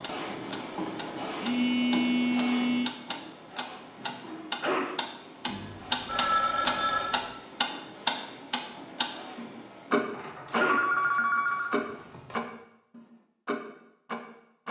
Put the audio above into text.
(no speech)